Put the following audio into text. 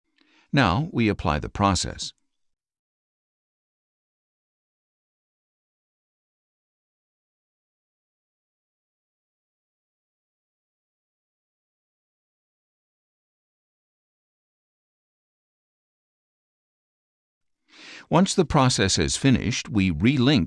Now we apply the process. Once the process is finished, we relink